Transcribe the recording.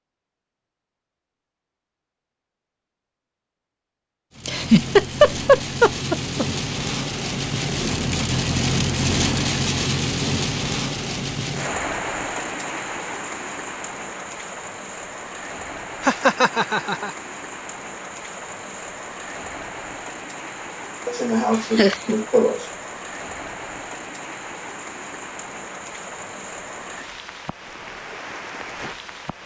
in a house with pillows.